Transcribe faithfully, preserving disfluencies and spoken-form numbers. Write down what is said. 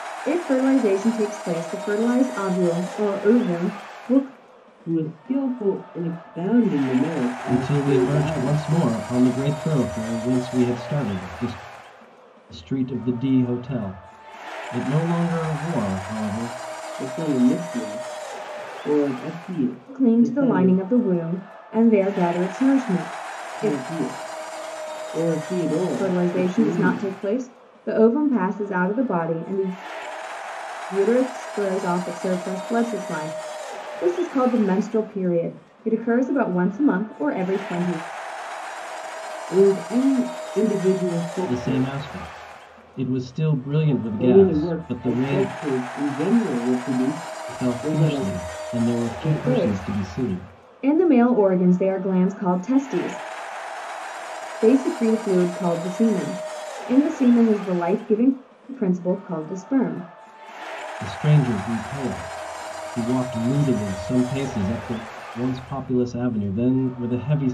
If fertilization takes place, the fertilized ovule or ovum will was skillful in expounding the milk until we emerged once more upon the great thoroughfare whence we had started, the street of the D Hotel. It no longer wore, however, the sun mystery, or an F D. Cling to the lining of the womb, and there gather its nourishment. If or fertilization does not take place, the ovum passes out of the body, and the uterus throws off its surplus blood supply. This is called the menstrual period. It occurs about once a month or every twenty. With any individual the same aspect. It was still brilliant with gas, but the ray in general were produced fell foolishly, and there were few persons to be seen. In the male organs, they are glands called testes. They secrete a fluid called the semen. In the semen is the life-giving principle called the sperm. The stranger grew pale. He walked moodily some paces up the once populous avenue, then, with a heavy